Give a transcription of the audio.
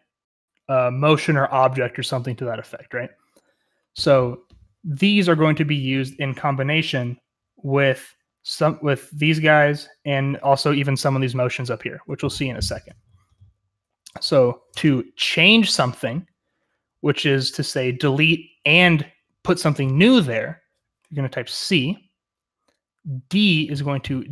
motion or object or something to that effect, right? So these are going to be used in combination with these guys and also even some of these motions up here, which we'll see in a second. So to change something, which is to say delete and put something new there, you're going to type C. D is going to